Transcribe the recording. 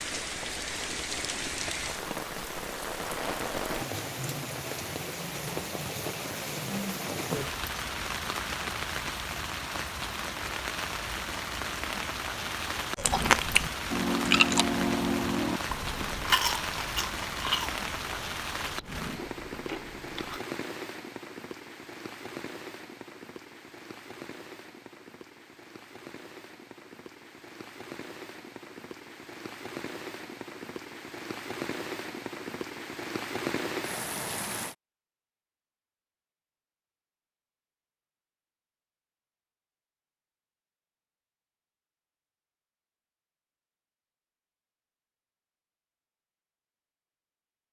(no speech)